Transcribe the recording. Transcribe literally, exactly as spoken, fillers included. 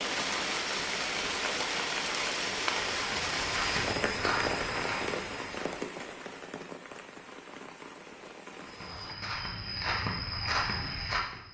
(no speech)